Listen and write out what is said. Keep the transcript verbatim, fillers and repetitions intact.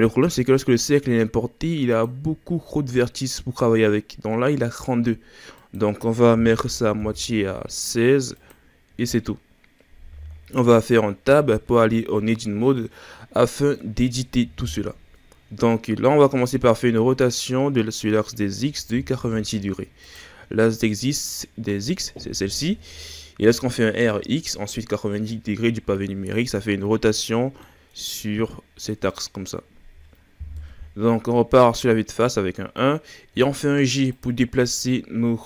Le problème, c'est que lorsque le cercle est importé, il a beaucoup trop de vertices pour travailler avec. Donc là, il a trente-deux. Donc on va mettre ça à moitié à seize. Et c'est tout. On va faire un tab pour aller en Edit Mode afin d'éditer tout cela. Donc là, on va commencer par faire une rotation de, sur l'axe des X de quatre-vingt-dix degrés. L'axe des, des X, c'est celle-ci. Et lorsqu'on fait un R X, ensuite quatre-vingt-dix degrés du pavé numérique, ça fait une rotation sur cet axe comme ça. Donc on repart sur la vue de face avec un un. Et on fait un G pour déplacer nos